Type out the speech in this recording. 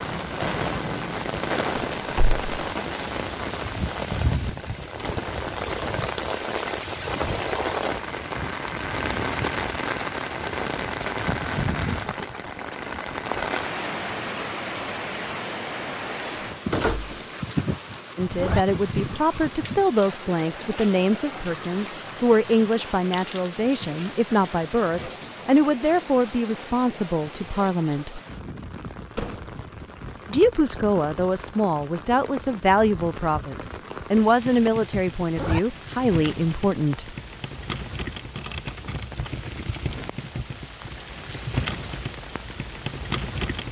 That it would be proper to fill those blanks with the names of persons who were English by naturalization, if not by birth, and who would therefore be responsible to Parliament. Guipuscoa, though small, was doubtless a valuable province, and was, in a military point of view, highly important.